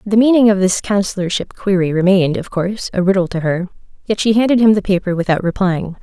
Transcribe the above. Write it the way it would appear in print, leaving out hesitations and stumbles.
The meaning of this counselorship query remained, of course, a riddle to her, yet she handed him the paper without replying.